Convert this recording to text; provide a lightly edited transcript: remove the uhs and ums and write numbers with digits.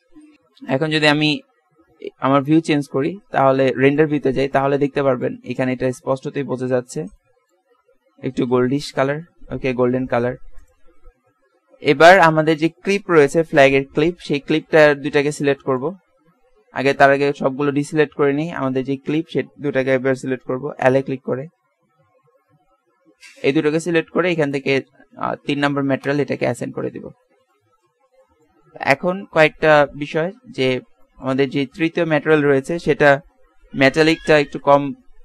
এখন যদি আমি আমার ভিউ চেঞ্জ করি, তাহলে রেন্ডার ভিউতে যাই, তাহলে দেখতে পারবেন এখানে এটা স্পষ্টতই বোঝা যাচ্ছে একটু গোল্ডিশ কালার, ওকে গোল্ডেন কালার। এবার আমাদের যে ক্লিপ রয়েছে ফ্ল্যাগের ক্লিপ, সেই ক্লিপটা দুইটাকে সিলেক্ট করব। তার আগে সবগুলো ডিসিলেক্ট করে নিই। আমাদের যে ক্লিপ সে দুটাকে এবার সিলেক্ট করব, এলে ক্লিক করে এই দুটোকে সিলেক্ট করে এখান থেকে 3 নম্বর ম্যাটেরিয়াল এটাকে অ্যাসাইন করে দিব। এখন কয়েকটা বিষয়, যে আমাদের যে তৃতীয় ম্যাটেরিয়াল রয়েছে সেটা মেটালিকটা একটু কম